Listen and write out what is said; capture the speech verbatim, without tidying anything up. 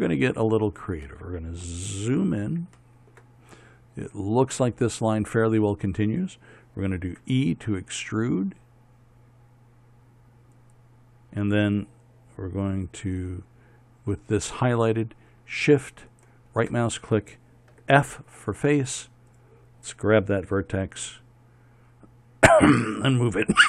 we're going to get a little creative. We're going to zoom in. It looks like this line fairly well continues. We're going to do E to extrude. And then we're going to, with this highlighted, Shift, right mouse click, F for face. Let's grab that vertex and move it